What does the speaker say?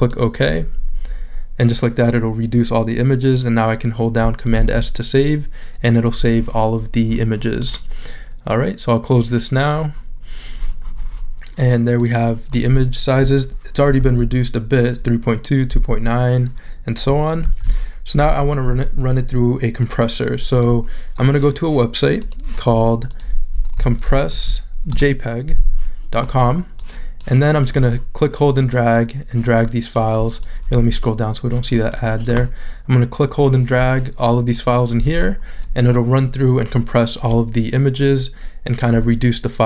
click OK. And just like that, it'll reduce all the images, and now I can hold down Command S to save, and it'll save all of the images. All right, so I'll close this now. And there we have the image sizes. It's already been reduced a bit, 3.2, 2.9, and so on. So now I want to run it through a compressor. So I'm going to go to a website called compressjpeg.com. And then I'm just going to click, hold, and drag these files. Here, let me scroll down so we don't see that ad there. I'm going to click, hold, and drag all of these files in here, and it'll run through and compress all of the images and kind of reduce the file